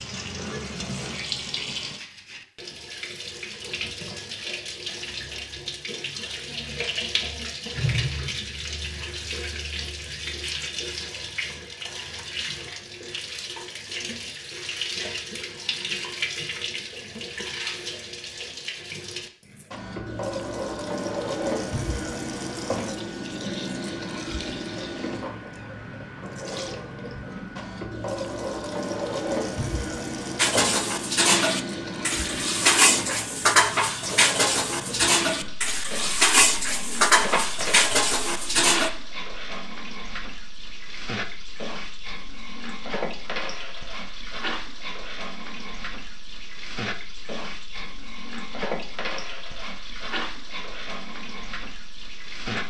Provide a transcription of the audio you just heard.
(no speech)